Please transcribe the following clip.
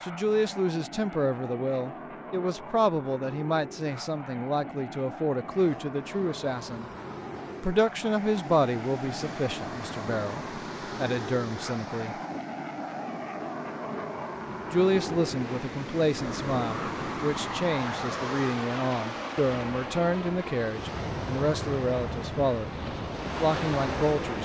Should Julius lose his temper over the will, it was probable that he might say something likely to afford a clue to the true assassin. Production of his body will be sufficient, Mr. Barrow, added Durham cynically. Julius listened with a complacent smile, which changed as the reading went on. Durham returned in the carriage, and the rest of the relatives followed, flocking like vultures